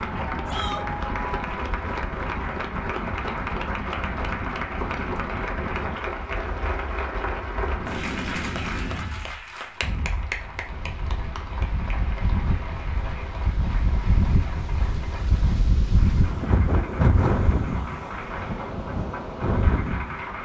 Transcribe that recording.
(no speech)